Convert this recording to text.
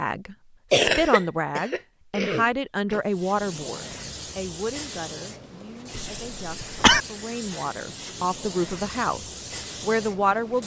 rag, spit on the rag, and hide it under a water board, a wooden gutter used as a duct for rainwater off the roof of a house, where the water will